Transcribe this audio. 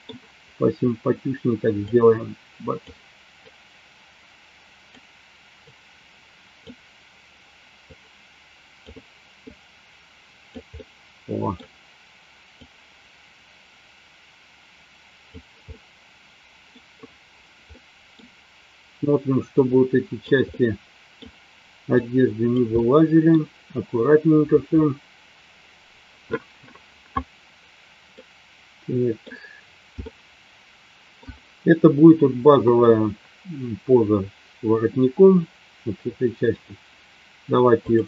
посимпатичнее так сделаем. Вот. О. Смотрим, чтобы вот эти части одежды не вылазили. Аккуратненько все. Так. Это будет вот базовая поза с воротником вот с этой части. Давайте ее